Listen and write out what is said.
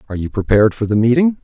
Are you prepared for the meeting?